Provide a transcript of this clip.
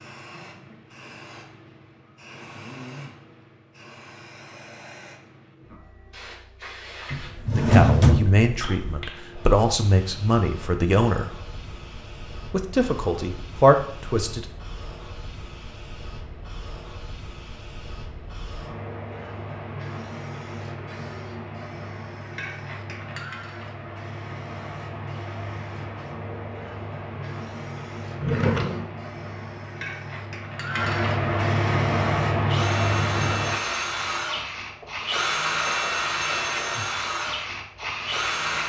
The cow humane treatment, but also makes money for the owner. With difficulty, Clark twisted.